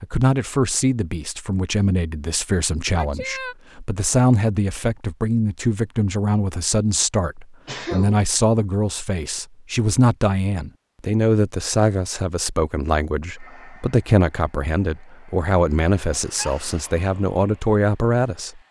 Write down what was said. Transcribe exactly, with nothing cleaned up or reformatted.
I could not at first see the beast from which emanated this fearsome challenge, but the sound had the effect of bringing the two victims around with a sudden start, and then I saw the girl's face. She was not Diane. They know that the Sagas have a spoken language, but they cannot comprehend it, or how it manifests itself since they have no auditory apparatus.